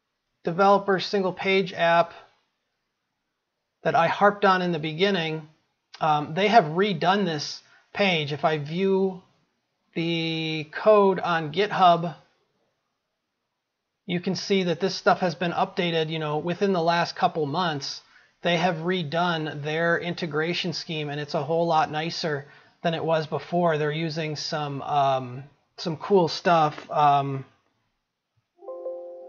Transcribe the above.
developer single page app that I harped on in the beginning, they have redone this page. If I view the code on GitHub, you can see that this stuff has been updated, you know, within the last couple months. They have redone their integration scheme, and it's a whole lot nicer than it was before. They're using some cool stuff.